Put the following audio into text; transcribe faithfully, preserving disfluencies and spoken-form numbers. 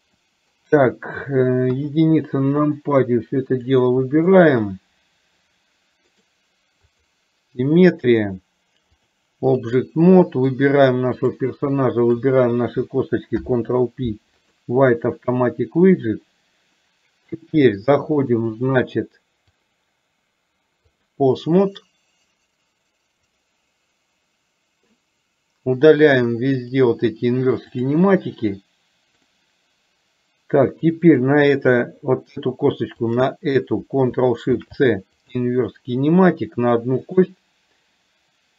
Так, единица на нампаде, все это дело выбираем. Симметрия. Object Mode. Выбираем нашего персонажа, выбираем наши косточки Control-P. White Automatic Widget. Теперь заходим, значит, в Pose Mode. Удаляем везде вот эти инверс кинематики. Так, теперь на это, вот эту косточку, на эту Control-Shift-C инверс кинематик, на одну кость.